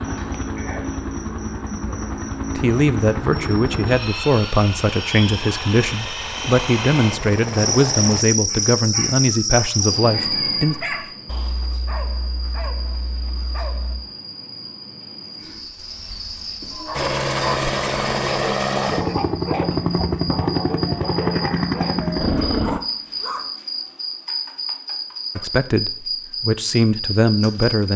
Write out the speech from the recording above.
He leave that virtue which he had before upon such a change of his condition; but he demonstrated that wisdom was able to govern the uneasy passions of life, expected, which seemed to them no better than